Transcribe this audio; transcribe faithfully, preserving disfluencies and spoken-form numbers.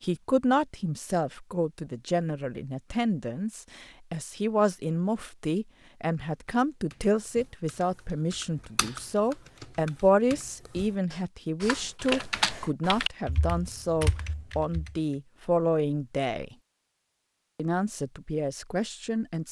He could not himself go to the general in attendance, as he was in Mufti and had come to Tilsit without permission to do so, and Boris, even had he wished to, could not have done so on the following day. In answer to Pierre's question and